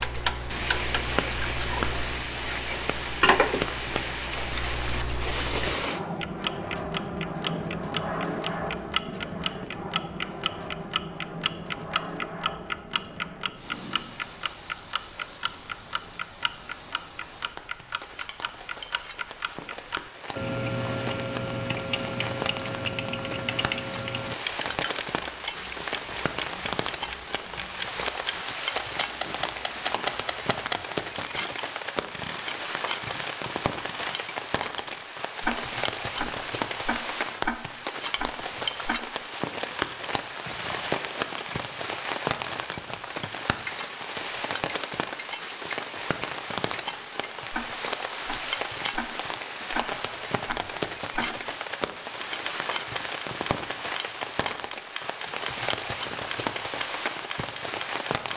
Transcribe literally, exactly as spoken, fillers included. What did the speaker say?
(no speech)